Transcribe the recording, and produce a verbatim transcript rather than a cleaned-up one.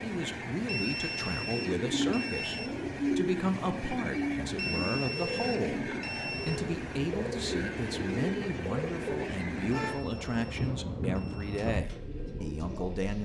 He was really to travel with a circus, to become a part, as it were, of the whole, and to be able to see its many wonderful and beautiful attractions every day. Uncle Daniel